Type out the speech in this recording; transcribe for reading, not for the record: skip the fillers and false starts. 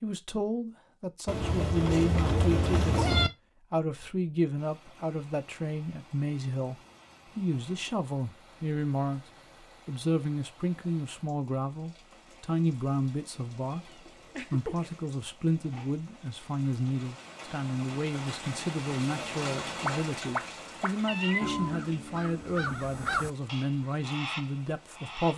He was told that such was the remaining 3 tickets out of 3 given up out of that train at Mayshill. He used a shovel, he remarked, observing a sprinkling of small gravel, tiny brown bits of bark, and particles of splintered wood as fine as needles stand in the way of his considerable natural ability. His imagination had been fired early by the tales of men rising from the depth of poverty.